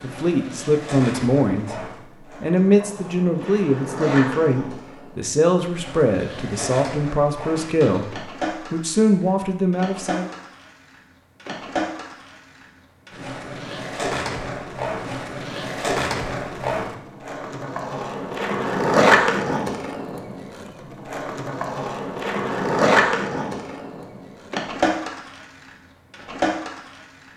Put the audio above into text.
The fleet slipped from its moorings, and amidst the general glee of its living freight, the sails were spread to the soft and prosperous gale, which soon wafted them out of sight.